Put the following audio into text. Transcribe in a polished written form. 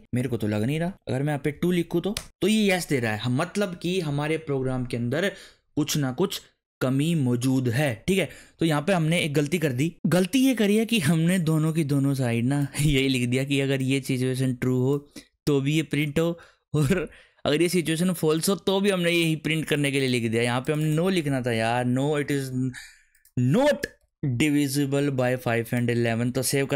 मेरे को तो लग नहीं रहा। अगर मैं यहाँ पे 2 लिखूँ तो ये यस दे रहा है, मतलब कि हमारे प्रोग्राम के अंदर कुछ ना कुछ कमी मौजूद है। ठीक है, तो यहाँ पे हमने एक गलती कर दी। गलती ये करी है कि हमने दोनों की दोनों साइड ना यही लिख दिया कि अगर ये सिचुएशन ट्रू हो तो भी ये प्रिंट हो, और अगर ये सिचुएशन फॉल्स हो तो भी हमने यही प्रिंट करने के लिए लिख दिया। यहाँ पे हमने नो लिखना था यार, no it is not divisible by 5 and 11। तो सेव